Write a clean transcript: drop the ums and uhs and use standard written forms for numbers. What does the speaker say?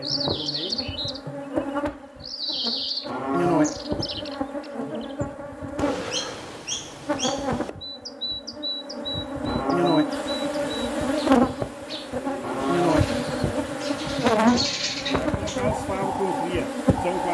Transfava com o guia.